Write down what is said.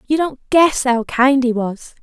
You don't guess how kind he was.